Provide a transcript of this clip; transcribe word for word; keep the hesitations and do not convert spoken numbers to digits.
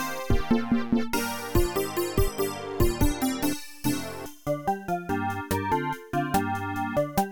(no speech)